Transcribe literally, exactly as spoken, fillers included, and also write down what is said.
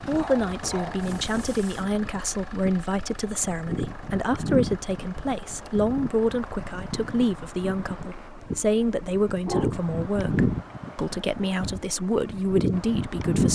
All the knights who had been enchanted in the Iron Castle were invited to the ceremony, and after it had taken place, Long, Broad and Quickeye took leave of the young couple, saying that they were going to look for more work. "To get me out of this wood, you would indeed be good for